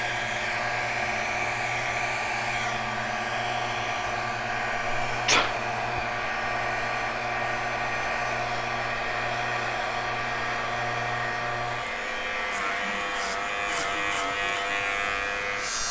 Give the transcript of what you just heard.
(no speech)